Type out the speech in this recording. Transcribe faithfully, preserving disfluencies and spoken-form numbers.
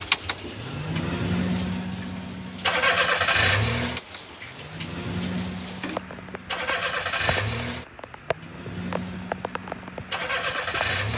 (no speech)